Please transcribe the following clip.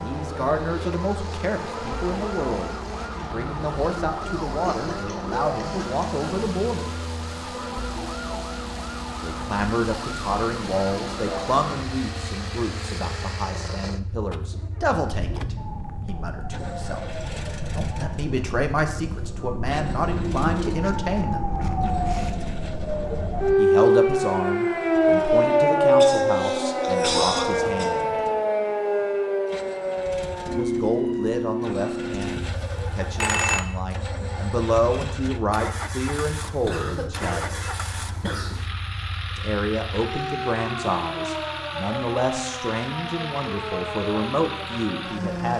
These gardeners are the most careless people in the world. Bring the horse out to the water and allow him to walk over the border. They clambered up the tottering walls. They clung in wreaths and groups about the high-standing pillars. "Devil take it," he muttered to himself. "Don't let me betray my secrets to a man not inclined to entertain them." He held up his arm and pointed to the council house and dropped his hand. It was gold lit on the left hand, catching the sunlight, and below and to the right, clear and cold in shadow. The area opened to Graham's eyes, nonetheless strange and wonderful for the remote view he had had